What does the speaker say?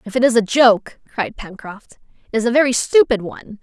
"If it is a joke," cried Pencroft, "it is a very stupid one.